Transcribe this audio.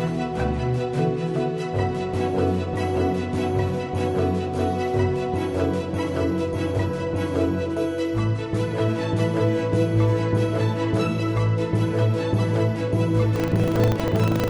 (no speech)